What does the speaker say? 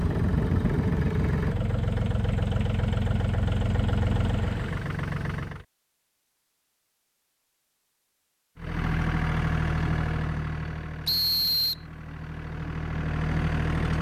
(no speech)